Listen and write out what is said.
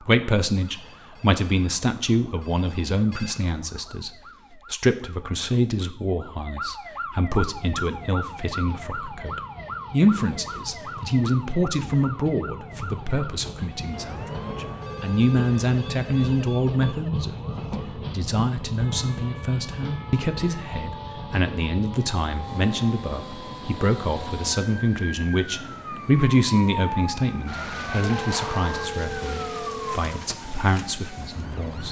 A great personage might have been the statue of one of his own princely ancestors, stripped of a crusader's war harness and put into an ill-fitting frock coat. The inference is that he was imported from abroad for the purpose of committing this outrage. A new man's antagonism to old methods, a desire to know something at first hand. He kept his head, and at the end of the time mentioned above, he broke off with a sudden conclusion which, reproducing the opening statement, pleasantly surprised his referee by its apparent swiftness and force.